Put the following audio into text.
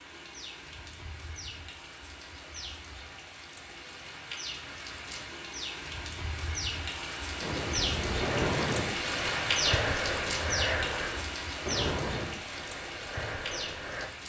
(no speech)